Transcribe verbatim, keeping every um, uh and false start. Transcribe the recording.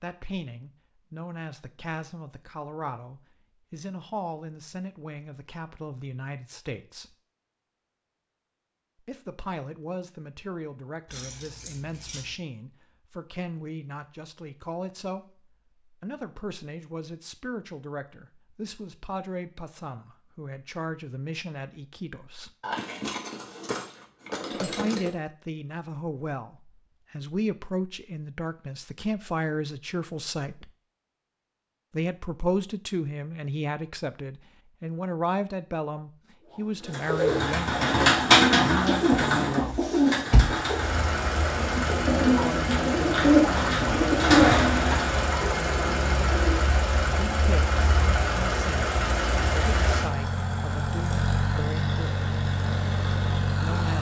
That painting, known as the Chasm of the Colorado, is in a hall in the Senate Wing of the Capitol of the United States. If the pilot was the material director of this immense machine, for can we not justly call it so? Another personage was its spiritual director. This was Padre Passanha, who had charge of the mission at Iquitos. We find it at the Navajo Well. As we approach in the darkness, the campfire is a cheerful sight. They had proposed it to him, and he had accepted, and when arrived at Belem, he was to marry the young couple.